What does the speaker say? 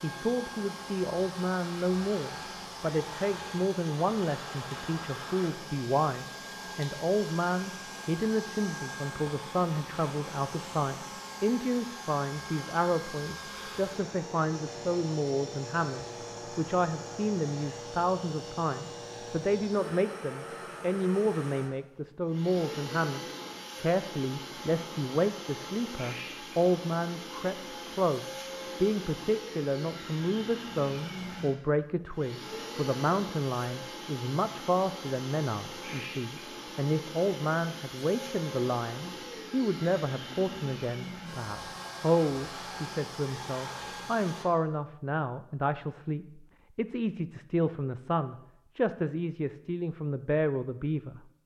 He thought he would see Old Man no more, but it takes more than one lesson to teach a fool to be wise, and Old Man hid in the timbers until the sun had travelled out of sight. Indians find these arrow points just as they find the stone maws and hammers, which I have seen them use thousands of times, but they do not make them any more than they make the stone maws and hammers. Carefully, lest he wake the sleeper, Old Man crept slow, being particular not to move a stone or break a twig, for the mountain lion is much faster than men are, you see, and if Old Man had wakened the lion, he would never have caught him again, perhaps. Oh, he said to himself, I am far enough now, and I shall sleep. It's easy to steal from the sun, just as easy as stealing from the bear or the beaver.